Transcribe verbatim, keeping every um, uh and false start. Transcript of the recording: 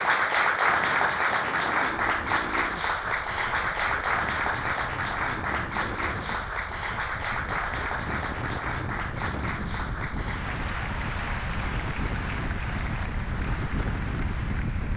(no speech)